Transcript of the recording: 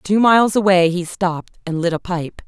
2 miles away, he stopped and lit a pipe.